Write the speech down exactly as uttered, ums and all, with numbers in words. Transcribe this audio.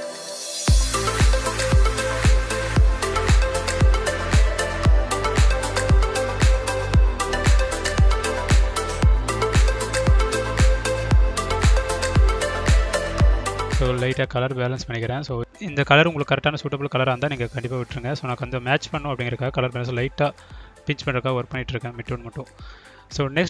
So லைட்டாக colour balance பண்ணிக்கிறேன். So இந்த கலர் உங்களுக்கு கரெக்டான சூட்டபிள் கலராக இருந்தால் நீங்கள் கண்டிப்பாக விட்டுருங்க. ஸோ நான் கொஞ்சம் மேட்ச் பண்ணும் அப்படிங்கிறக்காக கலர் பேலன்ஸ் லைட்டாக பிஞ்ச் பண்ணுறதுக்காக ஒர்க் பண்ணிகிட்டு இருக்கேன் மிட் டோன் மட்டும். So next